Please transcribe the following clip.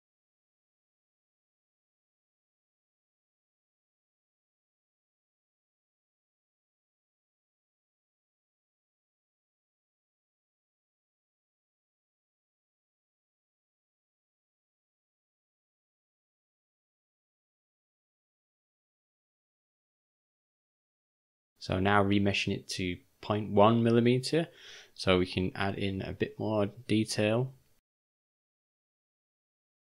So now remeshing it to 0.1 millimeter, so we can add in a bit more detail.